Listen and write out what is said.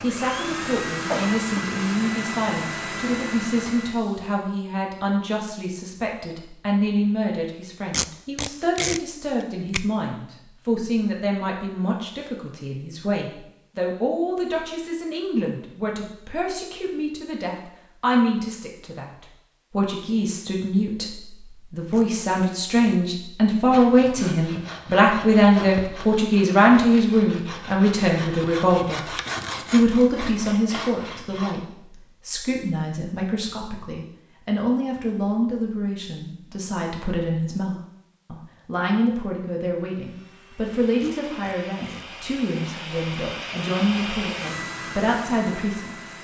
He sat in the courtroom and listened in moody silence to the witnesses who told how he had unjustly suspected and nearly murdered his friend. He was thoroughly disturbed in his mind, foreseeing that there might be much difficulty in his way. "Though all the duchesses in England were to persecute me to the death, I mean to stick to that." Portoghese stood mute. The voice sounded strange and far away to him. Black with anger, Portoghese ran to his room and returned with a revolver. He would hold the piece on his fork to the light, scrutinize it microscopically, and only after long deliberation decide to put it in his mouth. Lying in the portico there waiting, but for ladies of higher rank, 2 rooms have been built adjoining the portico, but outside the precincts.